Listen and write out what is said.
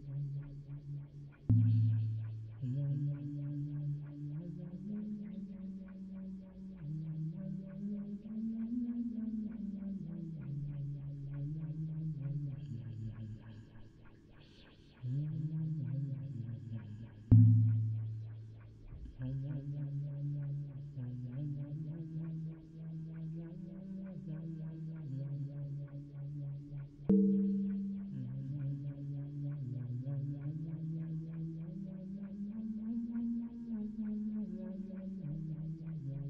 (no speech)